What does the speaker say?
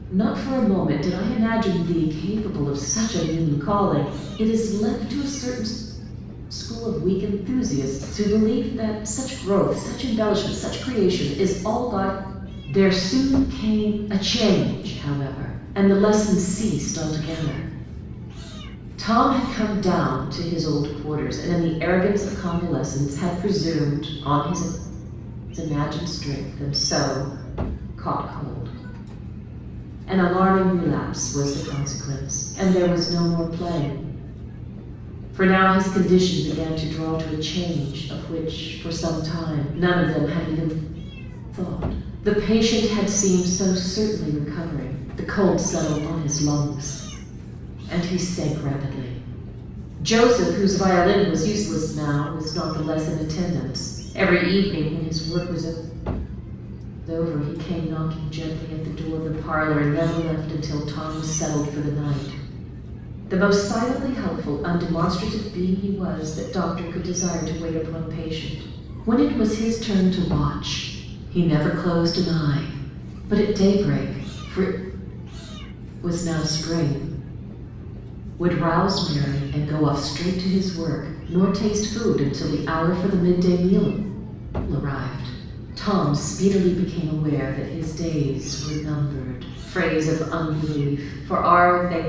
Not for a moment did I imagine you being capable of such a mean calling. It is left to a certain school of weak enthusiasts to believe that such growth, such embellishment, such creation is all by... There soon came a change, however, and the lesson ceased altogether. Tom had come down to his old quarters, and in the arrogance of convalescence had presumed on his imagined strength, and so caught cold. An alarming relapse was the consequence, and there was no more playing. For now his condition began to draw to a change of which, for some time, none of them had even thought. The patient had seemed so certainly recovering. The cold settled on his lungs, and he sank rapidly. Joseph, whose violin was useless now, was not the less in attendance. Every evening when his work was over, he came knocking gently at the door of the parlor and never left until Tom was settled for the night. The most silently helpful, undemonstrative being he was that doctor could desire to wait upon patient. When it was his turn to watch, he never closed an eye. But at daybreak, for it was now spring, would rouse Mary and go off straight to his work, nor taste food until the hour for the midday meal arrived. Tom speedily became aware that his days were numbered. Phrase of unbelief, for are they